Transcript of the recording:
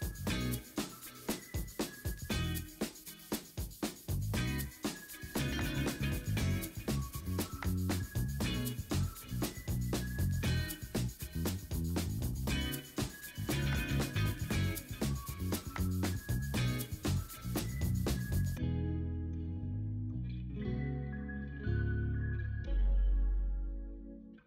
(no speech)